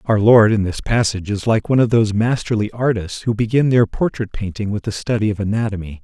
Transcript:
Our Lord in this passage is like one of those masterly artists who begin their portrait painting with the study of anatomy.